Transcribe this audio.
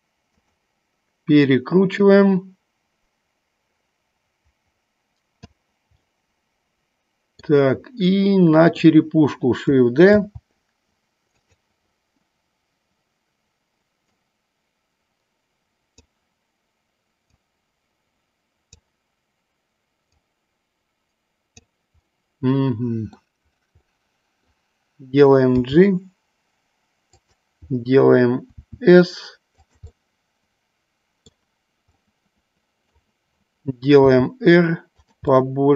Перекручиваем. Так, и на черепушку Shift-D. Делаем G. Делаем S. Делаем R побольше.